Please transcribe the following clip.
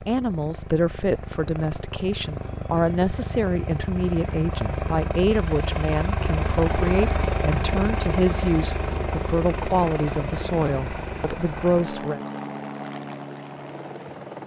Animals that are fit for domestication are a necessary intermediate agent by aid of which man can procreate and turn to his use the fertile qualities of the soil, the growth rate.